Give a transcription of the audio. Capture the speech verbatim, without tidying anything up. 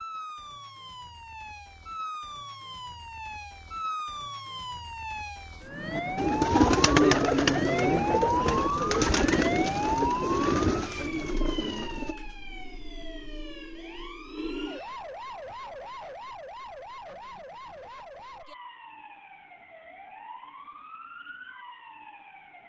(no speech)